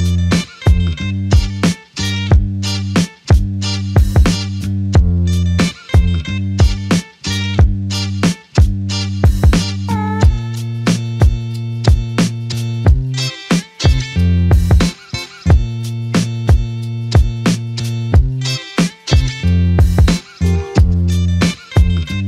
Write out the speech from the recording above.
(no speech)